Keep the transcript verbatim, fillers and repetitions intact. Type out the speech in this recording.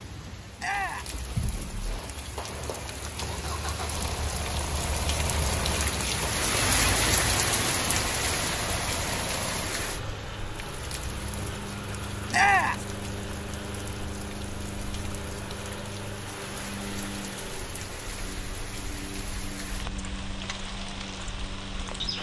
(no speech)